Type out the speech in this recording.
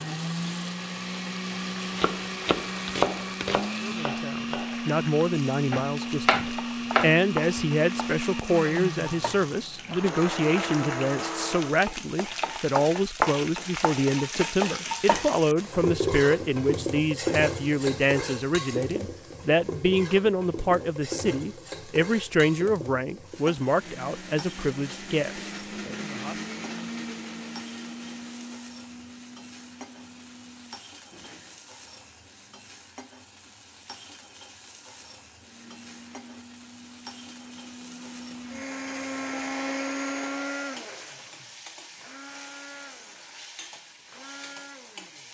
Not more than 90 miles distant. And as he had special couriers at his service, the negotiations advanced so rapidly that all was closed before the end of September. It followed, from the spirit in which these half-yearly dances originated, that, being given on the part of the city, every stranger of rank was marked out as a privileged guest.